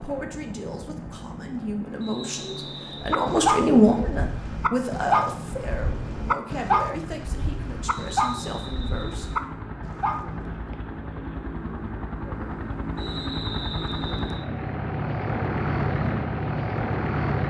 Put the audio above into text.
Poetry deals with common human emotions, and almost anyone with a fair vocabulary thinks that he can express himself in verse.